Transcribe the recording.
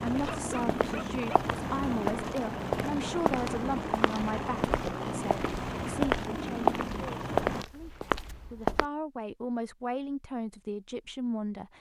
I'm not as selfish as you, because I'm always ill, and I'm sure there is a lump coming on my back, he said. He seemed to be changing with the far-away, almost wailing tones of the Egyptian wonder